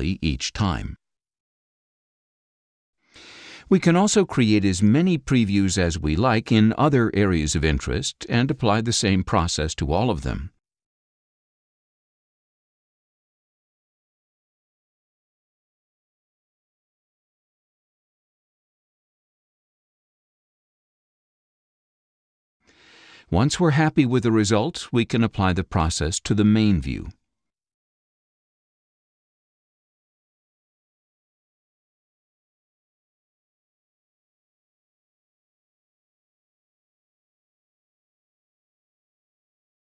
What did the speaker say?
each time. We can also create as many previews as we like in other areas of interest and apply the same process to all of them. Once we're happy with the result, we can apply the process to the main view.